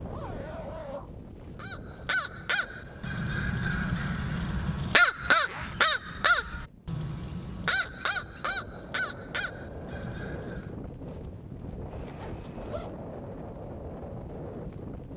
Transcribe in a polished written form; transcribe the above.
(no speech)